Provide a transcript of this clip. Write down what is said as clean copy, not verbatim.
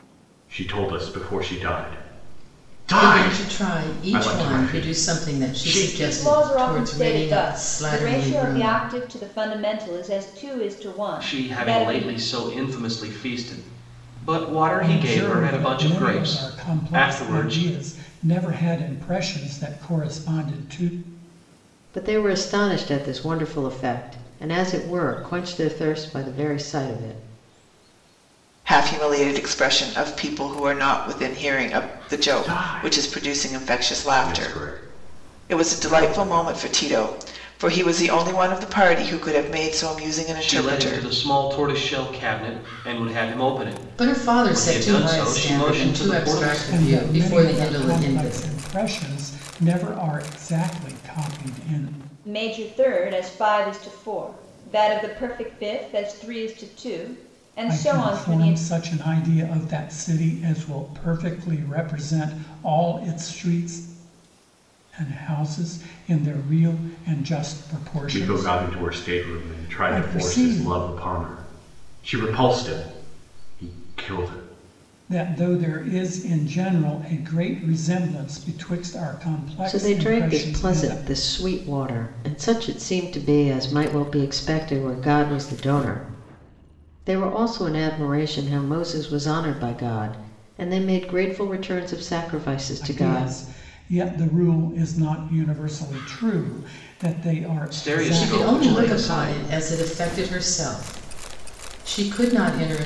She told us before she died. We're going to try each one to do something that she suggested towards readying up Slattery. The ratio of the octave to the fundamental is as 2:1. She having lately so infamously feasted. But water he gave her and a bunch of grapes. Afterwards, ideas never had impressions that corresponded to. But they were astonished at this wonderful effect, and as it were, quenched their thirst by the very sight of it. Half-humiliated expression of people who are not within hearing of the joke, which is producing infectious laughter. It was a delightful moment for Tito, for he was the only one of the party who could have made so amusing an interpreter. She led him to the small tortoise-shell cabinet and would have him open it. But her father set too high a standard and too abstract a view before the indolent infant. Impressions never are exactly copied in. Major third as 5:4, that of the perfect fifth as 3:2, and so on. I can form such an idea of that city as will perfectly represent all its streets and houses in their real and just proportions. Miko got into her stateroom and tried to force his love upon her. She repulsed him. He killed her. That though there is in general a great resemblance betwixt our complex. So they drank this pleasant, this sweet water, and such it seemed to be as might well be expected where God was the donor. They were also in admiration how Moses was honored by God, and they made grateful returns of sacrifices to God. Yet the rule is not universally true, that they are stereoscopic. She could only look upon it as it affected herself. She could not enter